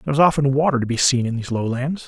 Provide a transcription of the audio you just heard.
There's often water to be seen in these lowlands.